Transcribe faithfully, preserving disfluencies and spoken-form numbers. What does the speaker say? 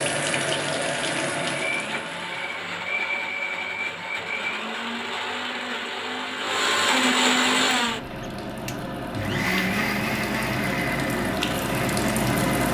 (no speech)